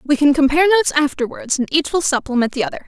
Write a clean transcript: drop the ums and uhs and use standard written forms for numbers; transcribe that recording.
We can compare notes afterwards, and each will supplement the other.